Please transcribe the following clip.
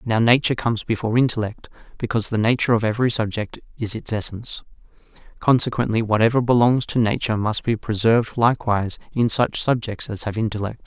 Now nature comes before intellect, because the nature of every subject is its essence. Consequently, whatever belongs to nature must be preserved likewise in such subjects as have intellect.